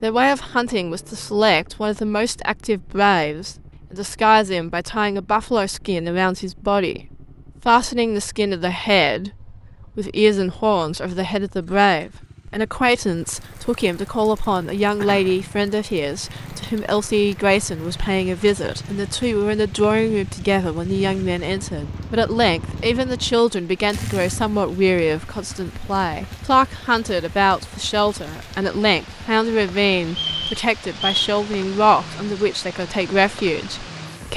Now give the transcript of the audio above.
Their way of hunting was to select one of the most active braves and disguise him by tying a buffalo skin around his body, fastening the skin of the head with ears and horns over the head of the brave. An acquaintance took him to call upon a young lady friend of his to whom Elsie Grayson was paying a visit, and the two were in the drawing room together when the young men entered. But at length, even the children began to grow somewhat weary of constant play. Clark hunted about for shelter, and at length found a ravine protected by shelving rocks under which they could take refuge.